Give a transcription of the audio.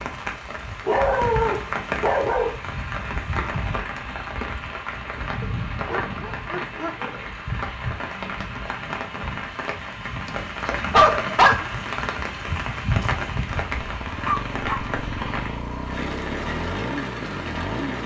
(no speech)